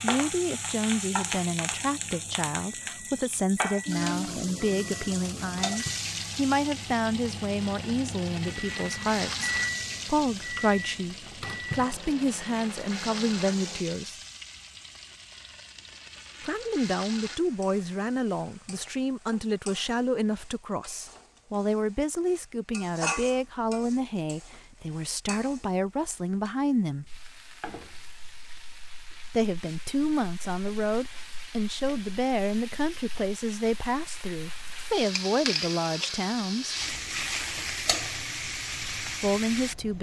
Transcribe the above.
Maybe if Jonesy had been an attractive child, with a sensitive mouth and big, appealing eyes, he might have found his way more easily into people's hearts. "Pog," cried she, clasping his hands and covering them with tears. Scrambling down, the two boys ran along the stream until it was shallow enough to cross. While they were busily scooping out a big hollow in the hay, they were startled by a rustling behind them. They had been 2 months on the road and showed the bear in the country places they passed through. They avoided the large towns. Folding his two